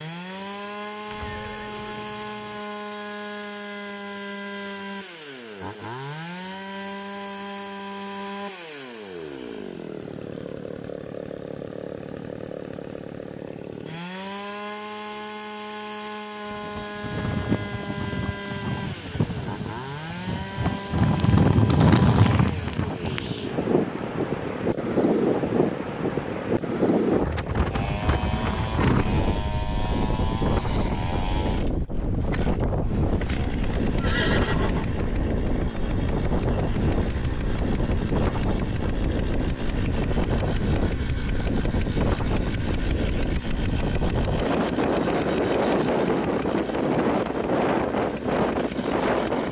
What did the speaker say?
(no speech)